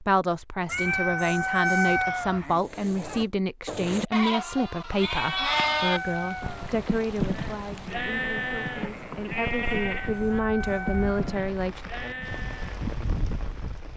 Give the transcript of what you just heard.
Baldos pressed into Ravone's hand a note of some bulk and received in exchange a mere slip of paper. For a girl, decorated with flags and Indian trophies and everything that could remind her of the military life.